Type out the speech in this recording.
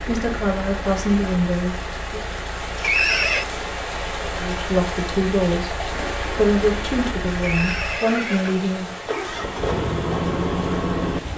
Mr. Carlyle fastened the windows, locked the 2 doors, followed with 2 to the room, one of them leading